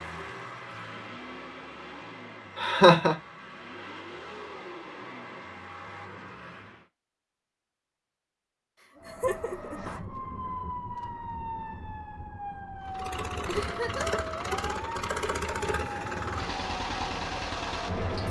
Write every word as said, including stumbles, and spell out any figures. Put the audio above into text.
(no speech)